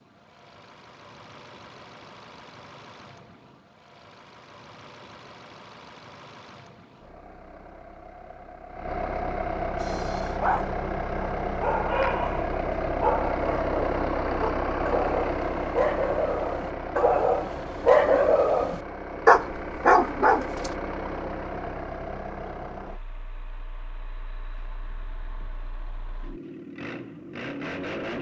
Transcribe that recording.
(no speech)